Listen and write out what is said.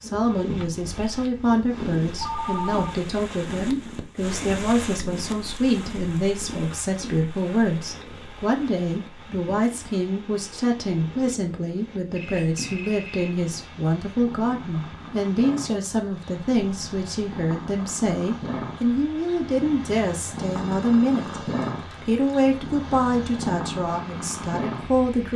Salomon was especially fond of birds and loved to talk with them because their voices were so sweet and they spoke such beautiful words. One day, the wise king was chatting pleasantly with the birds who lived in his wonderful garden, and these are some of the things which he heard them say, and he really didn't dare stay another minute. Peter waved goodbye to Chatterer and started for the